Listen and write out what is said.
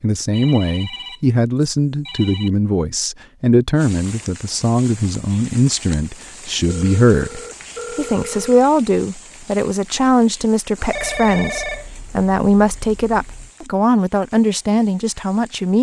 In the same way, he had listened to the human voice and determined that the song of his own instrument should be heard. He thinks, as we all do, that it was a challenge to Mr. Peck's friends, and that we must take it up. Go on without understanding just how much you mean.